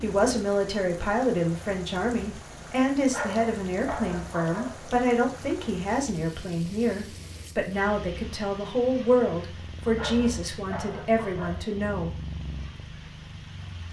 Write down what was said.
He was a military pilot in the French Army and is the head of an airplane firm, but I don't think he has an airplane here. But now they could tell the whole world, for Jesus wanted everyone to know.